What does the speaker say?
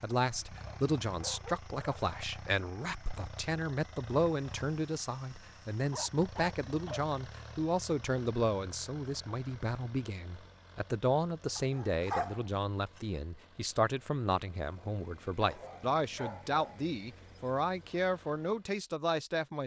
At last, Little John struck like a flash, and rap! The Tanner met the blow and turned it aside, and then smote back at Little John, who also turned the blow, and so this mighty battle began. At the dawn of the same day that Little John left the inn, he started from Nottingham homeward for Blythe. I should doubt thee, for I care for no taste of thy staff myself.